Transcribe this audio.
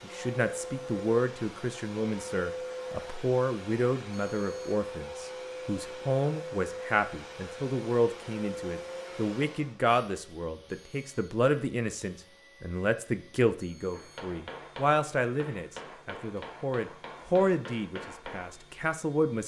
You should not speak the word to a Christian woman, sir, a poor, widowed mother of orphans, whose home was happy until the world came into it, the wicked, godless world that takes the blood of the innocent and lets the guilty go free. Whilst I live in it, after the horrid deed which is past, Castlewood must